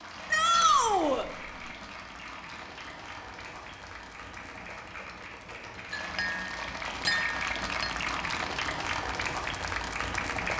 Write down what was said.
No!